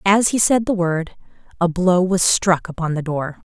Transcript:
As he said the word, a blow was struck upon the door.